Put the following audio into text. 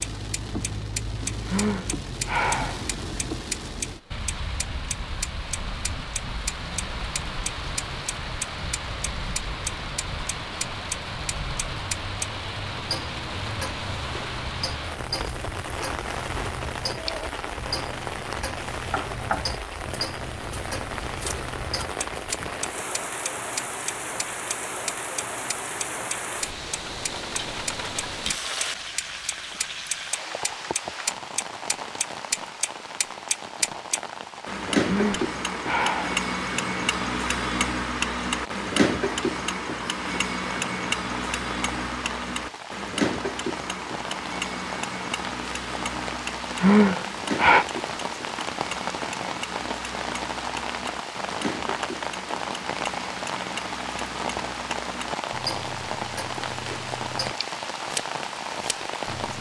(no speech)